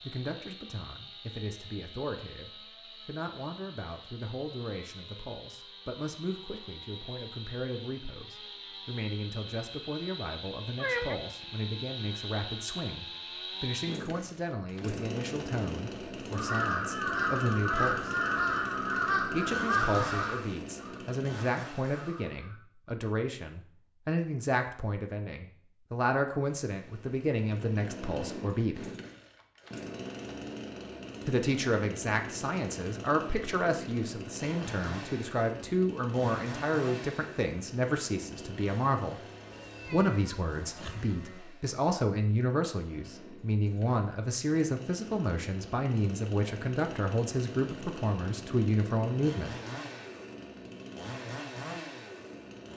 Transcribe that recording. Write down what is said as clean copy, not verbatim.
The conductor's baton, if it is to be authoritative, cannot wander about through the whole duration of the pulse, but must move quickly to a point of comparative repose, remaining until just before the arrival of the next pulse, when it again makes a rapid swing, finishing coincidentally with the initial tone, or silence, of the new pulse. Each of these pulses or beats has an exact point of beginning, a duration, and an exact point of ending, the latter coincident with the beginning of the next pulse or beat. To the teacher of exact sciences, our picturesque use of the same term to describe two or more entirely different things never ceases to be a marvel. One of these words, beat, is also in universal use, meaning one of a series of physical motions by means of which a conductor holds his group of performers to a uniform movement.